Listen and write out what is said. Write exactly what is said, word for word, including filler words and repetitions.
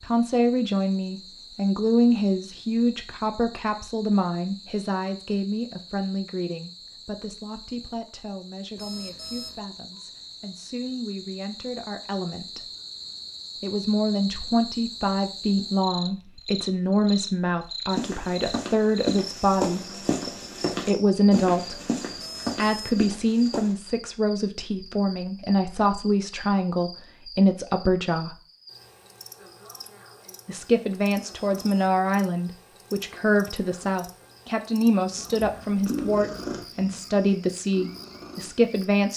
Conseil rejoined me, and gluing his huge copper capsule to mine, his eyes gave me a friendly greeting. But this lofty plateau measured only a few fathoms, and soon we re-entered our element. It was more than twenty-five feet long. Its enormous mouth occupied a third of its body. It was an adult, as could be seen from the six rows of teeth forming an isosceles triangle in its upper jaw. The skiff advanced towards Manar Island, which curved to the south. Captain Nemo stood up from his thwart and studied the sea. The skiff advanced